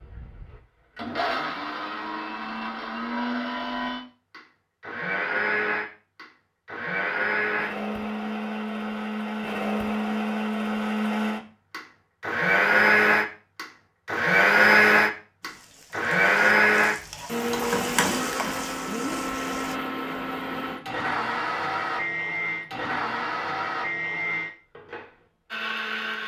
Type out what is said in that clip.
(no speech)